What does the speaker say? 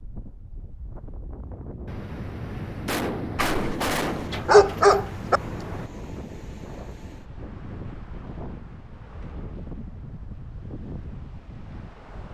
(no speech)